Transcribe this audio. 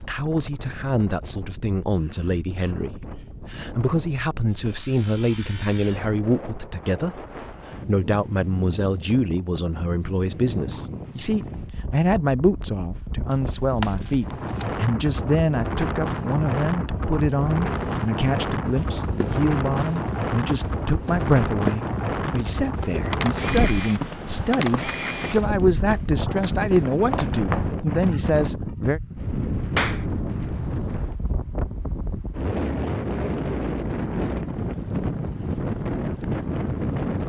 How was he to hand that sort of thing on to Lady Henry? And because he happened to have seen her lady companion and Harry Warkworth together? No doubt Mademoiselle Julie was on her employer's business. You see, I had had my boots off to unswell my feet, and just then I took up one of them to put it on, and I catched a glimpse of the heel bottom, and it just took my breath away. We sat there and studied till I was that distressed I didn't know what to do. And then he says,